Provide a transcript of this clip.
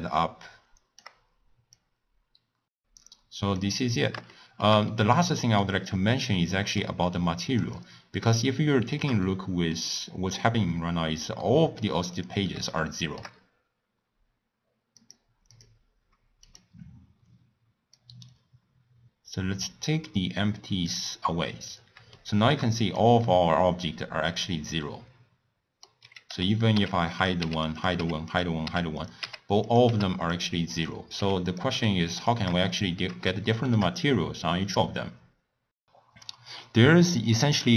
up. So this is it. The last thing I would like to mention is actually about the material, because if you're taking a look with what's happening right now is all of the OSD pages are 0. So let's take the empties away. So now you can see all of our objects are actually 0. So even if I hide one, but all of them are actually 0. So the question is, how can we actually get different materials on each of them? There is essentially